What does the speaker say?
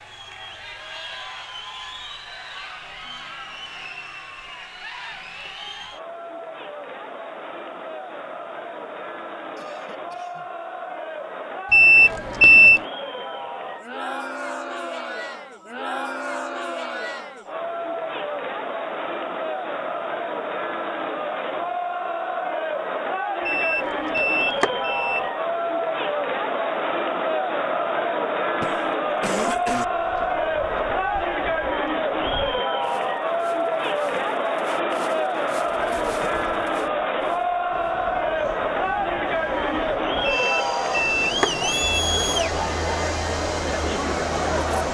(no speech)